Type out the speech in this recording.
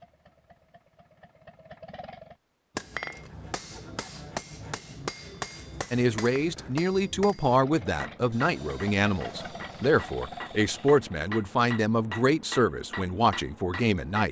and is raised nearly to a par with that of night-roving animals. Therefore, a sportsman would find them of great service when watching for game at night.